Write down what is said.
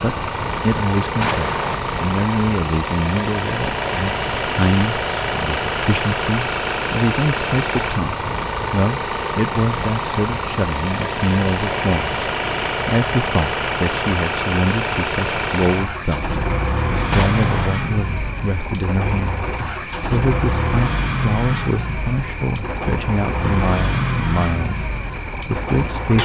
but it always comes back. The memory of his noble kindness, of his efficiency, of his unspiteful tongue. Well, it was that sort of shuddering that came over Florence at the thought that she had surrendered to such low fellow. The stem of a white lily rested in her hand, so that this plant Florence was on a shore, stretching out for miles and miles, with great space